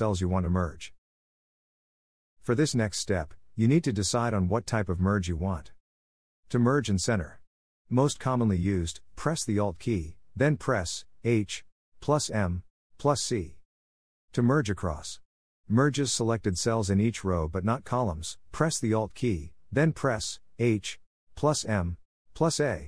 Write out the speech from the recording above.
cells you want to merge. For this next step, you need to decide on what type of merge you want. To merge and center. Most commonly used, press the Alt key, then press H, +M, +C. To merge across. Merges selected cells in each row but not columns, press the Alt key, then press H, +M, +A.